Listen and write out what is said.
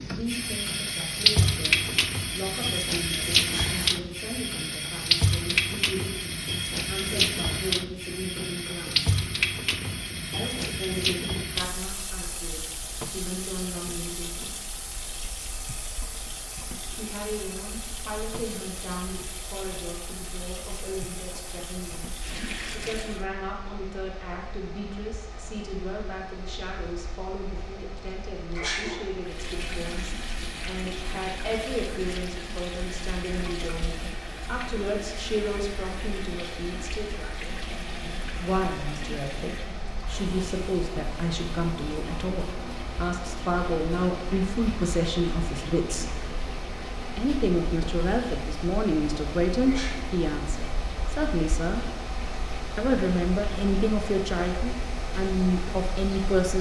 The curtain rang up on the third act with Beatrice seated well back in the shadows, followed the full attentive and appreciated its performance, and had every appearance of person standing in the doorway. Afterwards, she rose promptly to her feet, still clapping. "Why, Mr. Redford, should you suppose that I should come to you at all?" asked Spargo, now in full possession of his wits. "Anything of Mr. Redford this morning, Mr. Brayton?" he answered. "Certainly, sir. Ever remember anything of your childhood and of any person